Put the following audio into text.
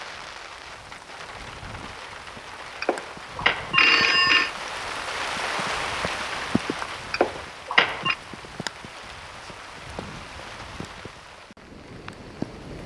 (no speech)